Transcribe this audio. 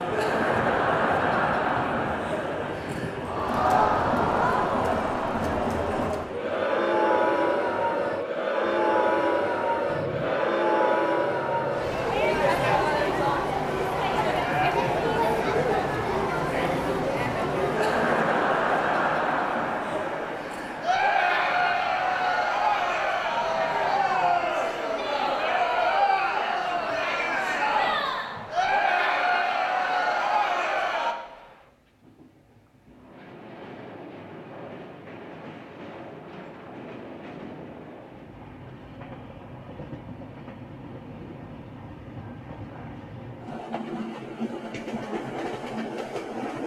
(no speech)